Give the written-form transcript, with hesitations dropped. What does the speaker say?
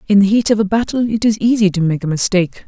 In the heat of a battle, it is easy to make a mistake.